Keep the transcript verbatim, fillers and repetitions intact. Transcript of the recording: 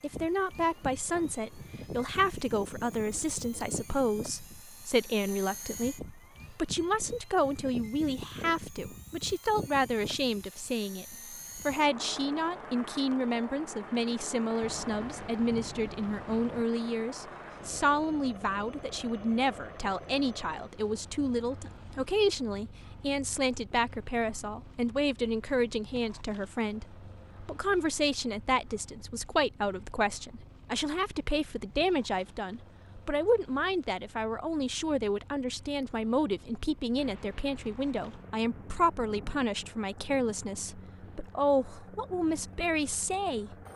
If they're not back by sunset, you'll have to go for other assistance, I suppose, said Anne reluctantly. But you mustn't go until you really have to. But she felt rather ashamed of saying it, for had she not, in keen remembrance of many similar snubs administered in her own early years, solemnly vowed that she would never tell any child it was too little to... Occasionally, Anne slanted back her parasol and waved an encouraging hand to her friend. But conversation at that distance was quite out of the question. I shall have to pay for the damage I've done, but I wouldn't mind that if I were only sure they would understand my motive in peeping in at their pantry window. I am properly punished for my carelessness. But oh, what will Miss Barry say?